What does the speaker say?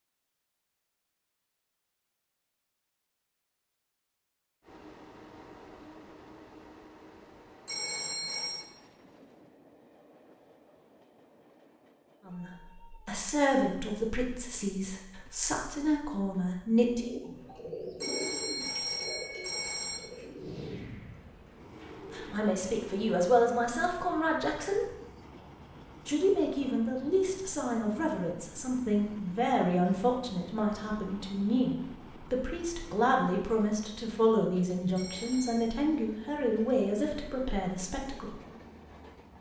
A servant of the princesses sat in a corner knitting. I may speak for you as well as myself, Comrade Jackson. Should you make even the least sign of reverence, something very unfortunate might happen to me. The priest gladly promised to follow these injunctions, and the Tengu hurried away as if to prepare the spectacle.